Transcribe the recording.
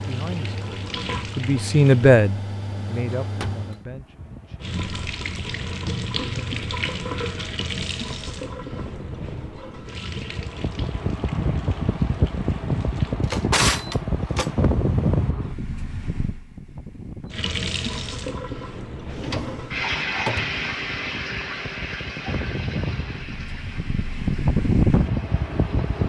Behind this curtain could be seen a bed made up on a bench and chair.